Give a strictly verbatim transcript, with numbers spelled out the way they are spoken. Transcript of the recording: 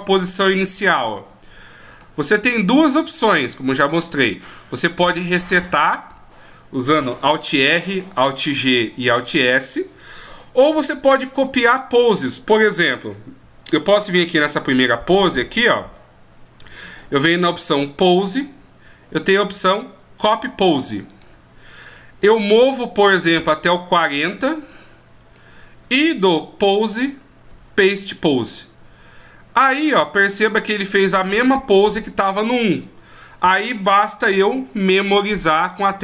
posição inicial? Você tem duas opções, como já mostrei. Você pode resetar usando Alt R, Alt G e Alt S, ou você pode copiar poses. Por exemplo, eu posso vir aqui nessa primeira pose aqui, ó. Eu venho na opção Pose, eu tenho a opção Copy Pose. Eu movo, por exemplo, até o quarenta e dou Pose, Paste Pose. Aí, ó, perceba que ele fez a mesma pose que estava no um. Aí basta eu memorizar com a